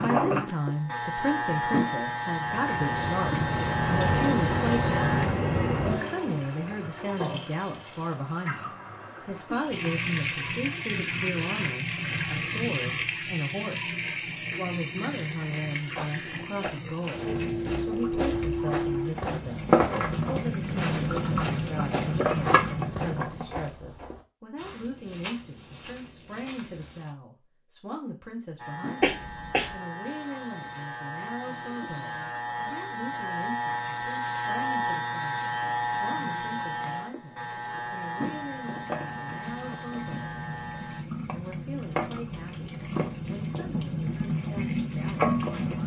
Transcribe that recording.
By this time, the prince and princess had got a good start and were feeling playful, when suddenly they heard the sound of a gallop far behind them. His father gave him a complete suit of steel armor, a sword, and a horse, while his mother hung around his neck a cross of gold. So he placed himself in the midst of them, and told them to take the business of God to him in their present distresses. Without losing an instant, the prince sprang into the saddle, swung the princess behind him, and away they went like an arrow from a bow. Without losing an instant, the prince sprang into the saddle, swung the princess behind him, and away they went like an arrow from a bow. They were feeling quite happy when suddenly the prince sounded a gallop.